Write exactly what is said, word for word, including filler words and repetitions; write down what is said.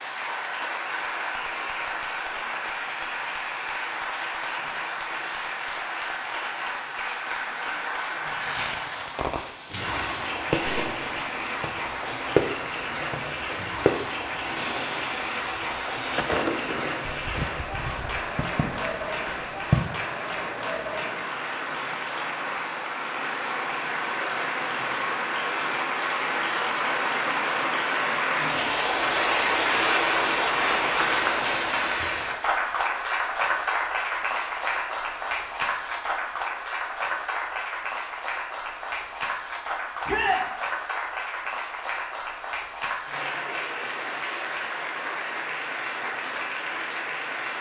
(no speech)